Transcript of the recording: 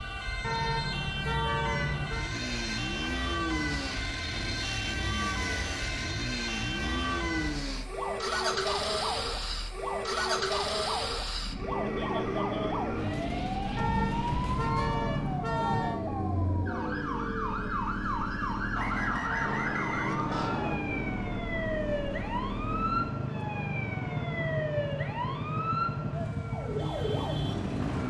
(no speech)